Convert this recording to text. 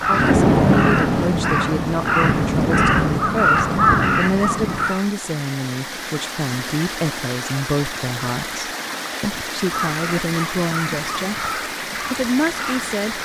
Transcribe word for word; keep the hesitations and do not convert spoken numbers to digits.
Obviously urged that she had not brought the troubles to him first, the minister performed a ceremony which found deep echoes in both their hearts. She cried with an imploring gesture, "If it must be said,